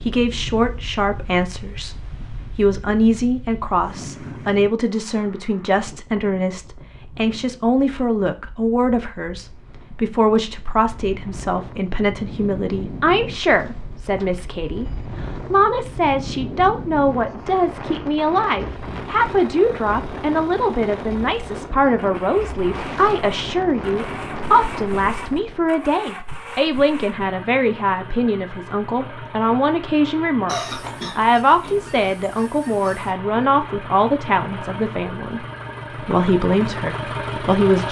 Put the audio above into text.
He gave short, sharp answers. He was uneasy and cross, unable to discern between jest and earnest, anxious only for a look, a word of hers, before which to prostrate himself in penitent humility. "I'm sure," said Miss Katy, "Mama says she don't know what does keep me alive. Half a dewdrop and a little bit of the nicest part of a rose leaf, I assure you, often last me for a day." Abe Lincoln had a very high opinion of his uncle, and on one occasion remarked, "I have often said that Uncle Mord had run off with all the talents of the family." While he blamed her, while he was